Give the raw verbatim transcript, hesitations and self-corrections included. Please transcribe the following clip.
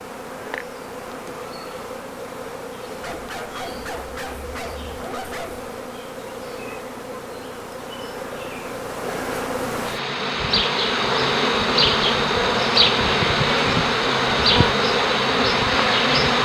(no speech)